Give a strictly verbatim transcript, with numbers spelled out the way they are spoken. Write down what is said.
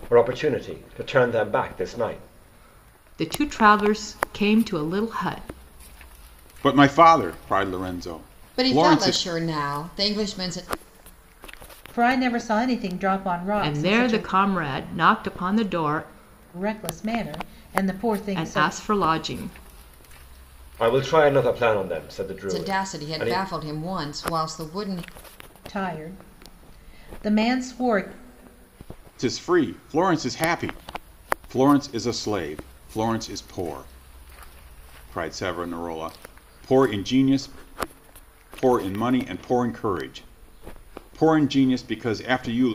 or opportunity to turn them back this night. The two travelers came to a little hut. But my father, cried Lorenzo. But he Florence felt less sure now. The Englishman said, for I never saw anything drop on rocks. And there the comrade knocked upon the door, reckless manner, and the poor thing and said, asked for lodging. I will try another plan on them, said the Druid. Its audacity had and baffled he... him once, whilst the wooden... Tired. The man swore... 'Tis free. Florence is happy. Florence is a slave. Florence is poor, cried Savonarola. Poor in genius, poor in money, and poor in courage. Poor in genius because after you